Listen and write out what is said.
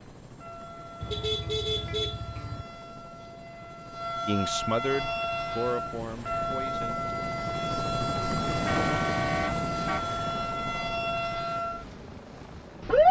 Being smothered, chloroform, poisoned.